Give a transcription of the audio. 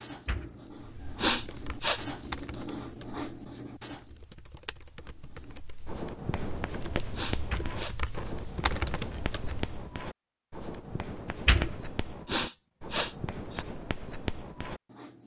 (no speech)